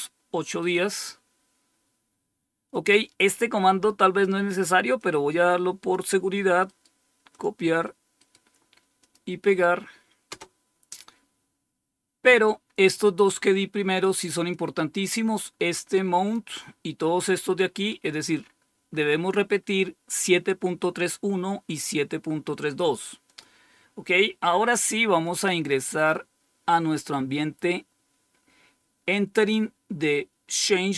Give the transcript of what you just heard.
8 días. Ok, este comando tal vez no es necesario, pero voy a darlo por seguridad. Copiar y pegar. Pero estos dos que di primero sí son importantísimos. Este mount y todos estos de aquí, es decir, debemos repetir 7.31 y 7.32. Ok, ahora sí vamos a ingresar a nuestro ambiente entering de Change